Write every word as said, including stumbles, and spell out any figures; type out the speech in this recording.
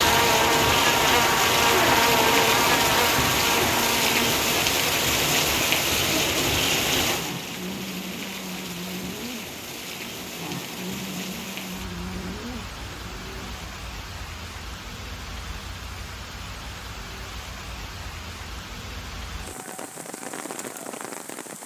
(no speech)